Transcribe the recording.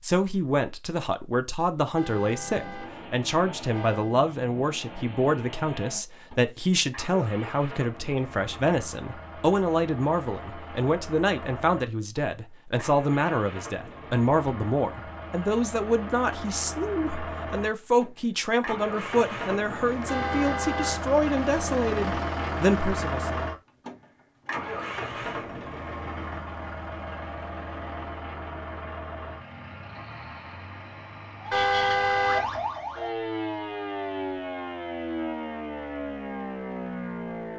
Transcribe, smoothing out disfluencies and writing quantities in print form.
So he went to the hut where Tod the hunter lay sick, and charged him by the love and worship he bore to the countess that he should tell him how he could obtain fresh venison. Owen alighted marvelling, and went to the knight and found that he was dead, and saw the matter of his death, and marvelled the more. And those that would not he slew, and their folk he trampled under foot, and their herds and fields he destroyed and desolated. Then Perceval said,